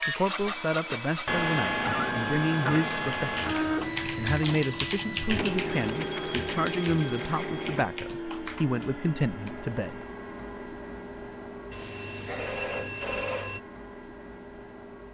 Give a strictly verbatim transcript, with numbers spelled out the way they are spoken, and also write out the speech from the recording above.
The corporal sat up the best part of the night, in bringing his to perfection, and having made a sufficient proof of his cannon, with charging them to the top with tobacco, he went with contentment to bed.